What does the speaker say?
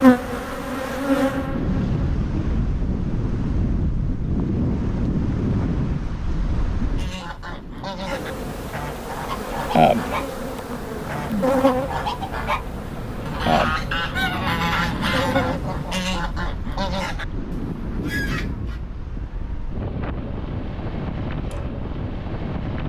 (no speech)